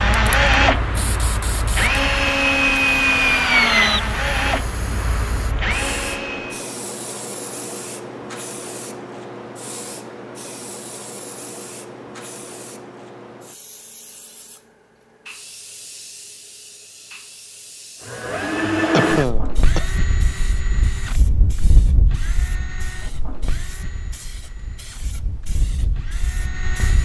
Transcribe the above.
(no speech)